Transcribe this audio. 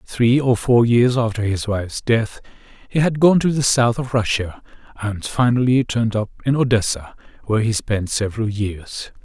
3 or 4 years after his wife's death, he had gone to the south of Russia and finally turned up in Odessa, where he spent several years.